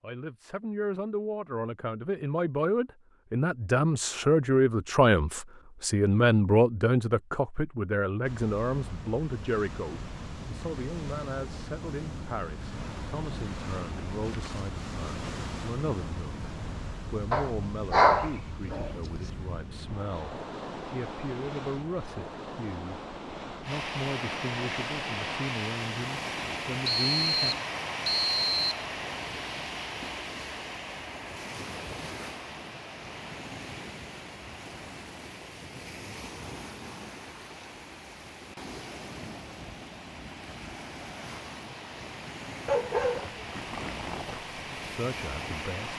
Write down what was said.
I lived 7 years underwater on account of it, in my boyhood, in that damn surgery of the Triumph, seeing men brought down to the cockpit with their legs and arms blown to Jericho. And so the young man has settled in Paris. Thomasin turned and rolled aside the fan to another nook, where more mellow fruit greeted her with its ripe smell. He appeared of a russet hue, not more distinguishable from the scene around him than the green cap. Such are the best